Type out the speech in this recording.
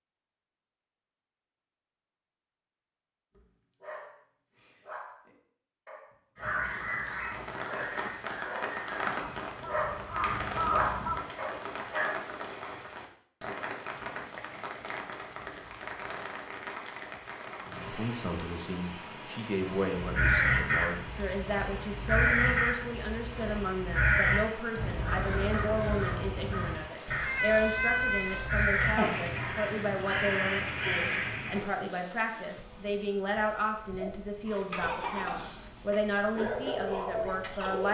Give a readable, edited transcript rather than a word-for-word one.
Insult to the scene, she gave way when her sister died. Is that which is so universally understood among them, that no person, either man or woman, is ignorant of it. They are instructed in it from their childhood, partly by what they learn at school, and partly by practice, they being let out often into the fields about the town, where they not only see others at work, but are